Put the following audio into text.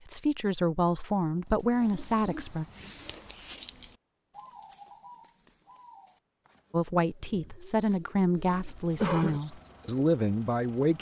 Its features are well formed, but wearing a sad expression of white teeth set in a grim, ghastly smile. Living by waking